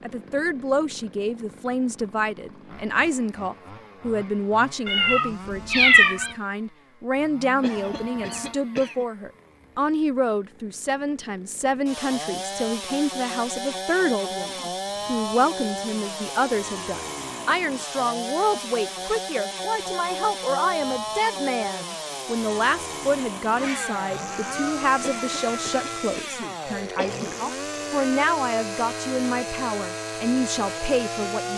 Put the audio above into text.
At the third blow she gave, the flames divided, and Eisenkopf, who had been watching and hoping for a chance of this kind, ran down the opening and stood before her. On he rode through 7 times 7 countries till he came to the house of a third old woman, who welcomed him as the others had done. "Iron-strong, world's weight, quick here, fly to my help, or I am a dead man!" When the last foot had got inside, the 2 halves of the shell shut close, turned Eisenkopf. "For now I have got you in my power, and you shall pay for what you